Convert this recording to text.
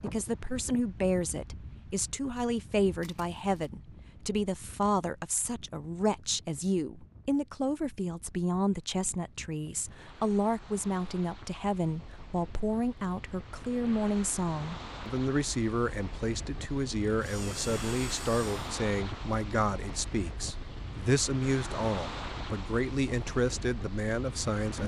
because the person who bears it is too highly favored by heaven to be the father of such a wretch as you." In the clover fields beyond the chestnut trees, a lark was mounting up to heaven while pouring out her clear morning song. Opened the receiver and placed it to his ear and was suddenly startled, saying, "My God, it speaks." This amused all, but greatly interested the man of science